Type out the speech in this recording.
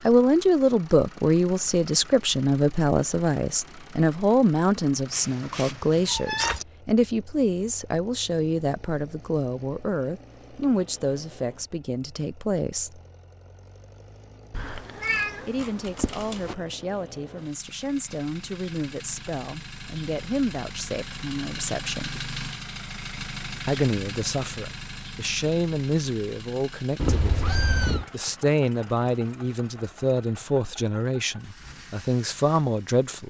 I will lend you a little book where you will see a description of a palace of ice, and of whole mountains of snow called glaciers, and if you please, I will show you that part of the globe, or earth, in which those effects begin to take place. It even takes all her partiality for Mr. Shenstone to remove its spell, and get him vouchsafed from the reception. Agony of the sufferer, the shame and misery of all connected with it, the stain abiding even to the 3rd and 4th generation, are things far more dreadful